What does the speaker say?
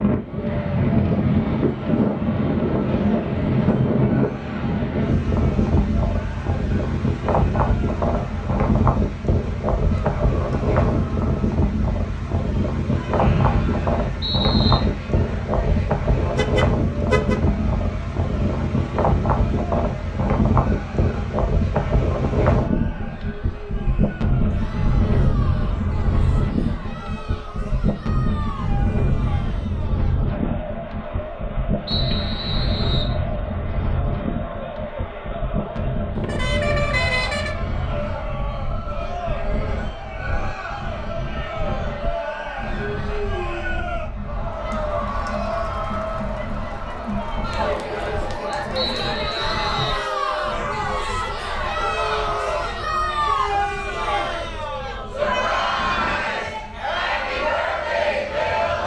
(no speech)